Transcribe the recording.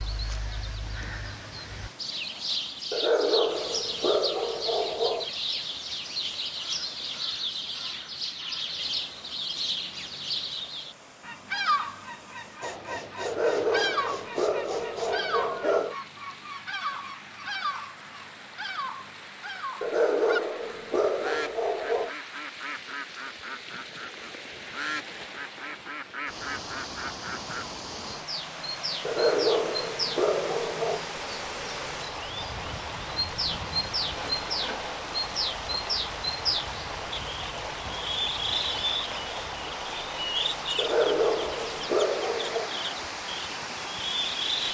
(no speech)